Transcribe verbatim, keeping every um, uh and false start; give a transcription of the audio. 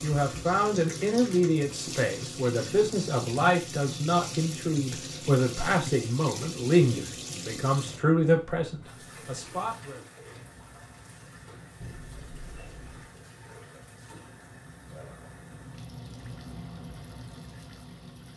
You have found an intermediate space where the business of life does not intrude, where the passing moment lingers and becomes truly the present. A spot where...